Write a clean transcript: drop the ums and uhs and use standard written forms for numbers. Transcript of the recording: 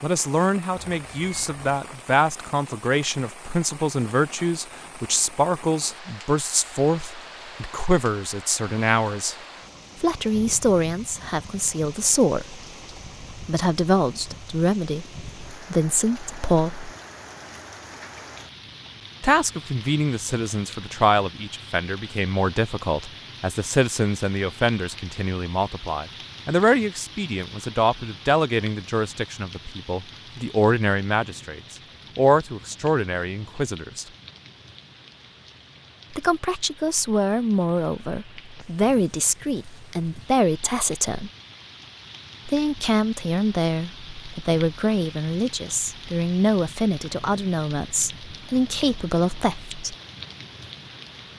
Let us learn how to make use of that vast conflagration of principles and virtues which sparkles, bursts forth, and quivers at certain hours. Flattery historians have concealed the sore, but have divulged the remedy. Vincent Paul. The task of convening the citizens for the trial of each offender became more difficult, as the citizens and the offenders continually multiplied, and the ready expedient was adopted of delegating the jurisdiction of the people to the ordinary magistrates, or to extraordinary inquisitors. The Comprachicos were, moreover, very discreet and very taciturn. They encamped here and there, but they were grave and religious, bearing no affinity to other nomads, and incapable of theft.